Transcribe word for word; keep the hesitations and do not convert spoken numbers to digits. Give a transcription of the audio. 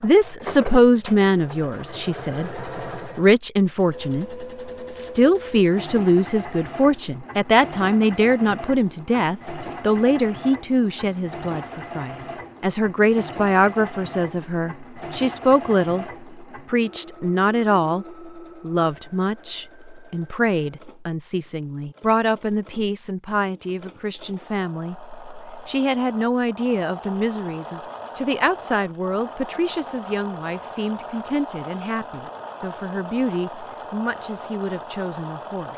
"This supposed man of yours," she said, "rich and fortunate, still fears to lose his good fortune. At that time they dared not put him to death, though later he too shed his blood for Christ." As her greatest biographer says of her, she spoke little, preached not at all, loved much, and prayed unceasingly. Brought up in the peace and piety of a Christian family, she had had no idea of the miseries of. To the outside world, Patricius's young wife seemed contented and happy, though for her beauty, much as he would have chosen a horse.